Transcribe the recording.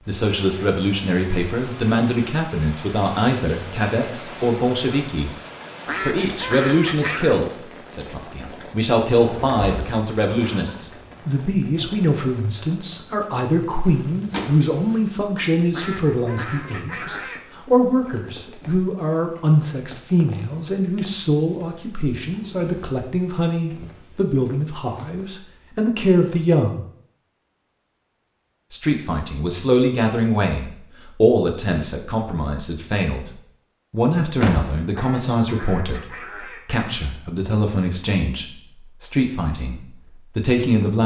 The Socialist Revolutionary paper demanded a cabinet without either cadets or Bolsheviki. For each revolutionist killed, said Trotsky, we shall kill 5 counter-revolutionists. The bees, we know for instance, are either queens, whose only function is to fertilize the eggs, or workers, who are unsexed females and whose sole occupations are the collecting of honey, the building of hives, and the care of the young. Street fighting was slowly gathering way. All attempts at compromise had failed. One after another, the commissars reported capture of the telephone exchange, street fighting, the taking of the